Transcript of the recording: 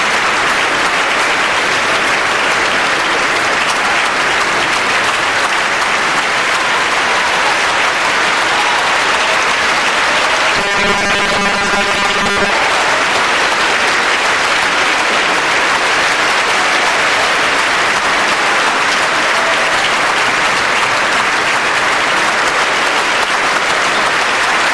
(no speech)